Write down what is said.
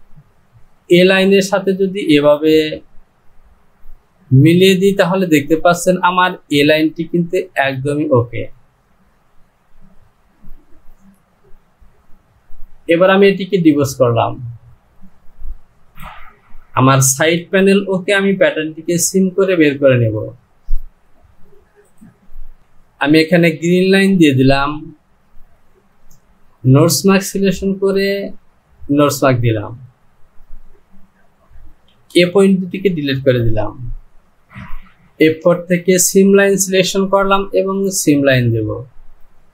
এ লাইনের সাথে যদি এভাবে মিলিয়ে দিই তাহলে দেখতে পাচ্ছেন আমার এ লাইনটি কিন্তু একদমই ওকে। এবার আমি এটিকে ডিবোস করলাম, আমার সাইড প্যানেল ওকে, আমি প্যাটার্নটিকে সিম করে বের করে নেব। আমি এখানে গ্রিন লাইন দিয়ে দিলাম, নোটস মার্ক সিলেকশন করে নোটস মার্ক দিলাম, এ পয়েন্ট দুটিকে ডিলিট করে দিলাম। F4 থেকে সিম লাইন সিলেকশন করলাম এবং সিম লাইন দেব।